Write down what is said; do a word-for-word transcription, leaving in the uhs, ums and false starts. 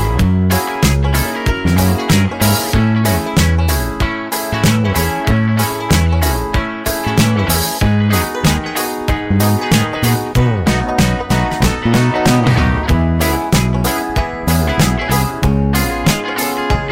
(no speech)